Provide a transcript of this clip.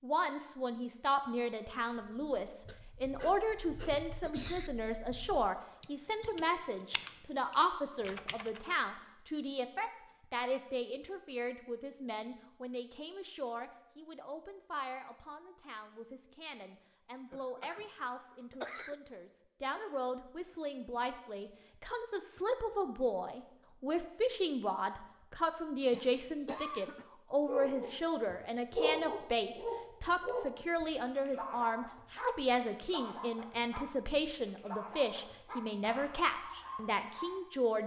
Once, when he stopped near the town of Lewis, in order to send some prisoners ashore, he sent a message to the officers of the town to the effect that if they interfered with his men when they came ashore, he would open fire upon the town with his cannon, and blow every house into splinters. Down the road, whistling blithely, comes a slip of a boy, with fishing rod cut from the adjacent thicket over his shoulder, and a can of bait tucked securely under his arm, happy as a king in anticipation of the fish he may never catch. That King George